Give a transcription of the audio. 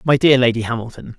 My dear Lady Hamilton,